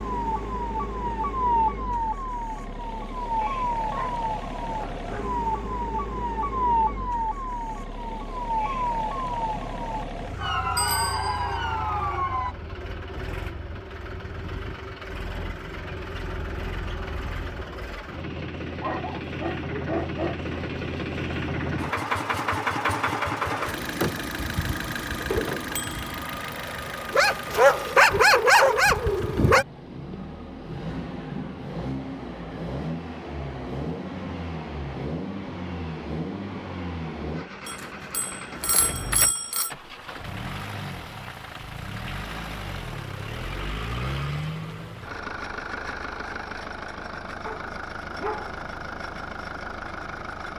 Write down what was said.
(no speech)